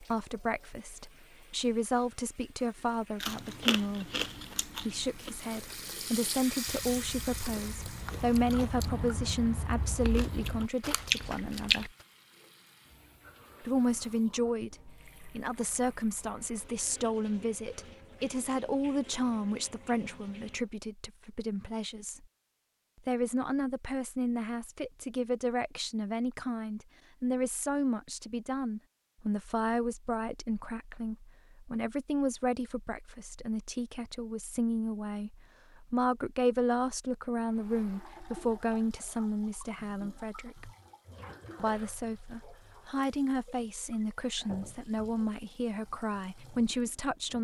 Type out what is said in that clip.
After breakfast, she resolved to speak to her father about the funeral. He shook his head and assented to all she proposed, though many of her propositions absolutely contradicted one another. I would almost have enjoyed, in other circumstances, this stolen visit. It has had all the charm which the Frenchwoman attributed to forbidden pleasures. There is not another person in the house fit to give a direction of any kind, and there is so much to be done. When the fire was bright and crackling, when everything was ready for breakfast and the tea kettle was singing away, Margaret gave a last look around the room before going to summon Mr. Hale and Frederick. By the sofa, hiding her face in the cushions that no one might hear her cry when she was touched on